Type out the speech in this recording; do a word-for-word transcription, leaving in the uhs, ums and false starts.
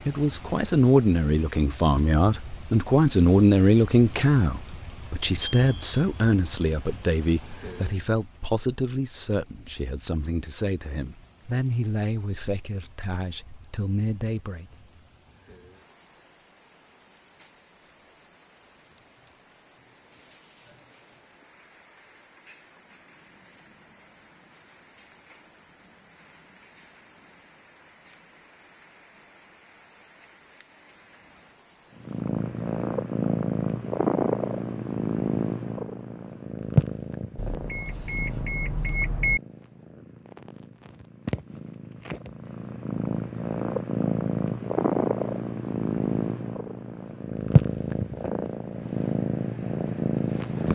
It was quite an ordinary-looking farmyard, and quite an ordinary-looking cow, but she stared so earnestly up at Davy that he felt positively certain she had something to say to him. Then he lay with Fakir Taj till near daybreak.